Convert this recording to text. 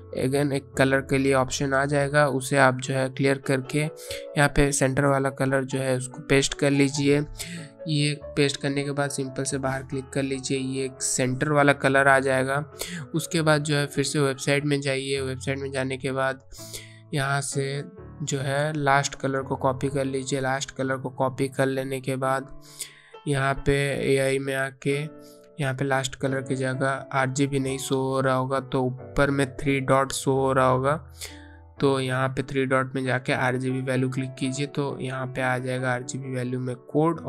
Again एक colour के लिए ऑप्शन आ जाएगा, उसे आप जो है क्लियर करके यहाँ पे सेंटर वाला कलर जो है उसको पेस्ट कर लीजिए। ये पेस्ट करने के बाद सिंपल से बाहर क्लिक कर लीजिए, ये एक सेंटर वाला कलर आ जाएगा। उसके बाद जो है फिर से वेबसाइट में जाइए। वेबसाइट में जाने के बाद यहाँ से जो है लास्ट कलर को कॉपी कर लीजिए। लास्ट कलर को कॉपी कर लेने के बाद यहाँ पे AI में आके यहाँ पे लास्ट कलर की जगह RGB नहीं शो हो रहा होगा तो ऊपर में 3 डॉट शो हो रहा होगा, तो यहाँ पे 3 डॉट में जाके RGB वैल्यू क्लिक कीजिए तो यहाँ पे आ जाएगा RGB वैल्यू में कोड